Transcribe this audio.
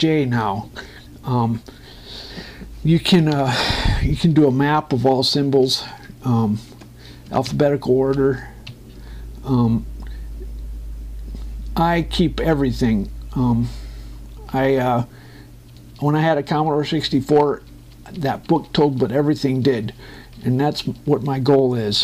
day now. You can do a map of all symbols, alphabetical order. I keep everything. When I had a Commodore 64, that book told what everything did, and that's what my goal is.